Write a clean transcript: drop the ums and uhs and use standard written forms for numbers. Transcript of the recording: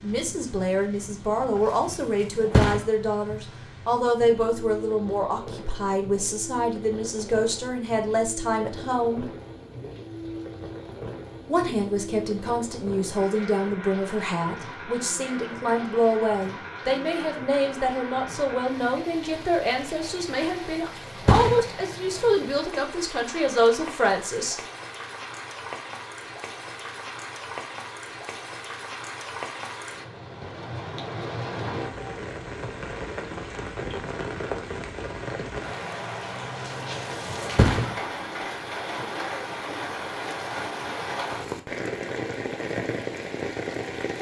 Mrs. Blair and Mrs. Barlow were also ready to advise their daughters, although they both were a little more occupied with society than Mrs. Gostar and had less time at home. One hand was kept in constant use holding down the brim of her hat, which seemed inclined to blow away. They may have names that are not so well known, and yet their ancestors may have been almost as useful in building up this country as those of Francis.